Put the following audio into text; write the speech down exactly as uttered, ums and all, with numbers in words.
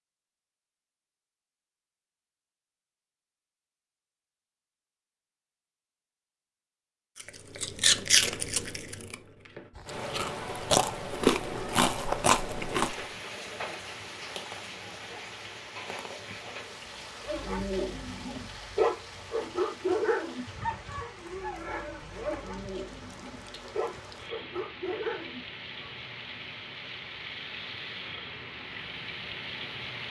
(no speech)